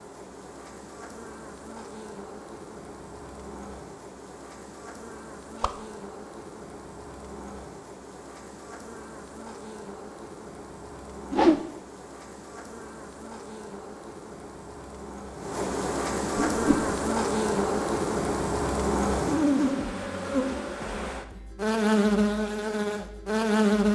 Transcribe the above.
(no speech)